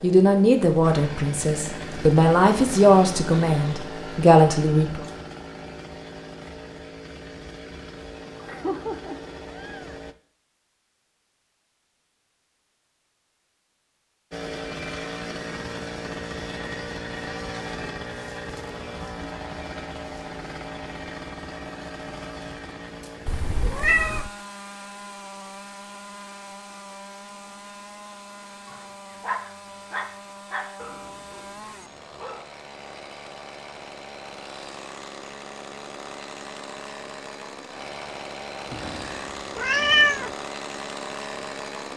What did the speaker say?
You do not need the water, princess, but my life is yours to command, gallantly replied.